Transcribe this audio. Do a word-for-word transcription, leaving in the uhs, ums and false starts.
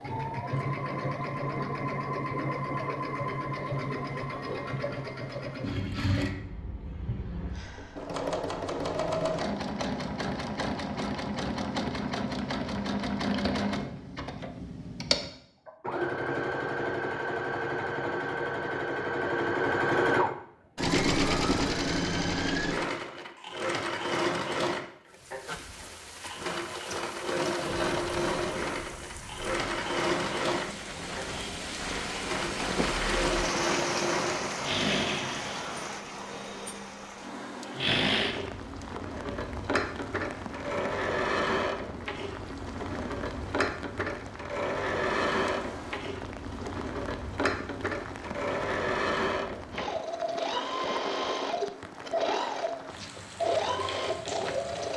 (no speech)